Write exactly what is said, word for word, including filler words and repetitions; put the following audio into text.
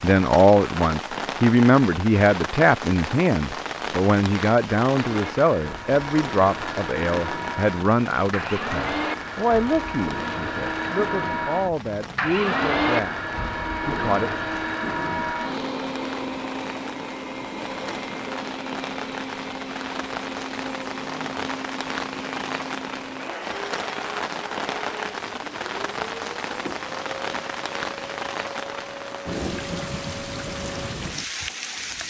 Then all at once he remembered he had the tap in his hand, but when he got down to the cellar, every drop of ale had run out of the tap. "Why, look ye," he said, "look at all that beautiful grass." He caught it.